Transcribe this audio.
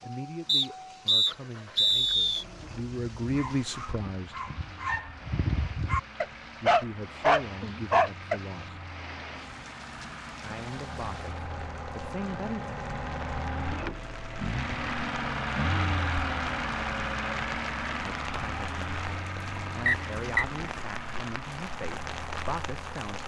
Immediately on our coming to anchor, we were agreeably surprised, which we had so long given up for lost. Island of Bottom, the same as anything. And Ariadne sat on her face. Bacchus found